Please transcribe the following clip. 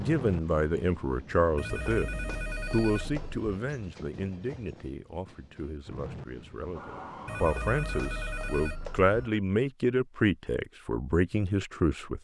given by the Emperor Charles V, who will seek to avenge the indignity offered to his illustrious relative, while Francis will gladly make it a pretext for breaking his truce with